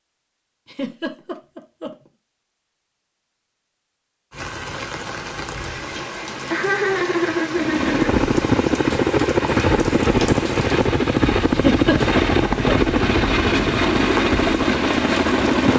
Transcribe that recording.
(no speech)